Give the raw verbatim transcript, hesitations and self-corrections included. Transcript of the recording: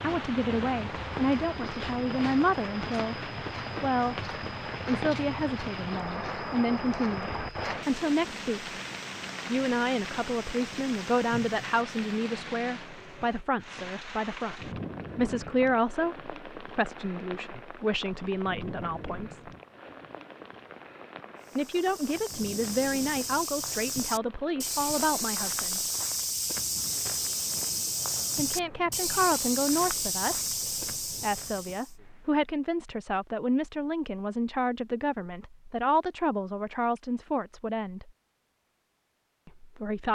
I want to give it away, and I don't want to tell even my mother until, well, and Sylvia hesitated a moment, and then continued, until next week. You and I and a couple of policemen will go down to that house in Geneva Square. By the front, sir, by the front. Missus Clear also? Questioned Lucian, wishing to be enlightened on all points. And if you don't give it to me this very night, I'll go straight and tell the police all about my husband. And can't Captain Carleton go north with us? Asked Sylvia, who had convinced herself that when Mister Lincoln was in charge of the government, that all the troubles over Charleston's forts would end. Or he thought